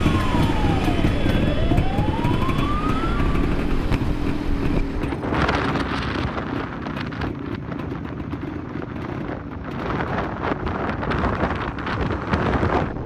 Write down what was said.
(no speech)